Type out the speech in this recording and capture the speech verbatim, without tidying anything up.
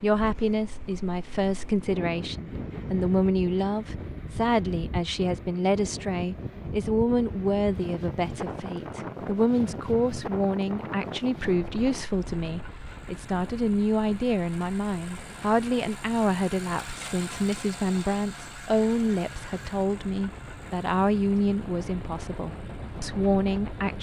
Your happiness is my first consideration, and the woman you love, sadly as she has been led astray, is a woman worthy of a better fate. The woman's coarse warning actually proved useful to me. It started a new idea in my mind. Hardly an hour had elapsed since Missus Van Brandt's own lips had told me that our union was impossible. This warning actually